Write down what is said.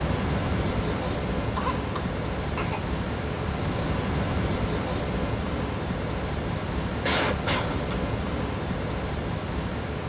(no speech)